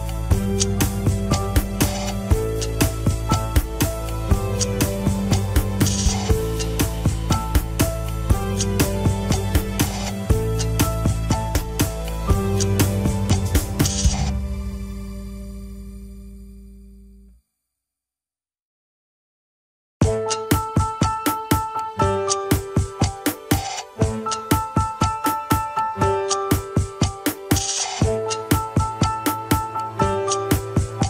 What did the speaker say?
(no speech)